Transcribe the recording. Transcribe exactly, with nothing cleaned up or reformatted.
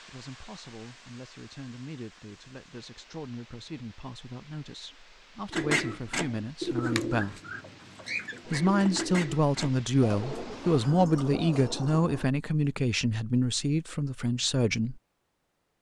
It was impossible, unless he returned immediately, to let this extraordinary proceeding pass without notice. After waiting for a few minutes, I rang the bell. His mind still dwelt on the duel. He was morbidly eager to know if any communication had been received from the French surgeon.